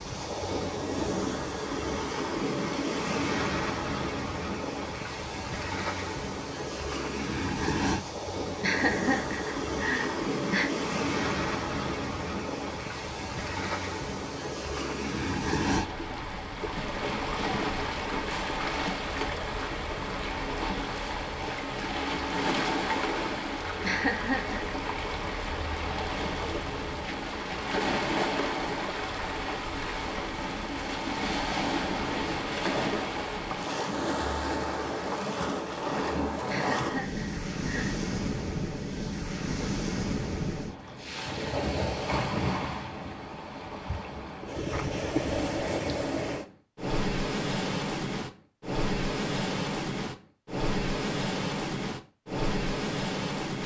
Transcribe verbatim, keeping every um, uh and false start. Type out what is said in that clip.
(no speech)